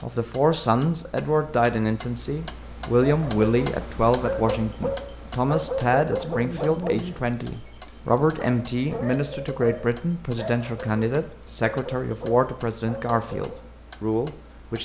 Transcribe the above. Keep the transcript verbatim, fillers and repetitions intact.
Of the four sons, Edward died in infancy, William Willie at twelve at Washington, Thomas Tad at Springfield, age twenty, Robert M T, Minister to Great Britain, presidential candidate, Secretary of War to President Garfield. Rule: